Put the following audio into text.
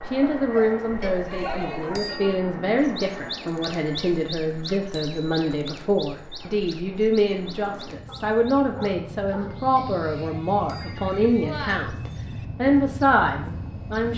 She entered the rooms on Thursday evening with feelings very different from what had attended her thither the Monday before. Indeed, you do me injustice. I would not have made so improper a remark upon any account. And besides, I am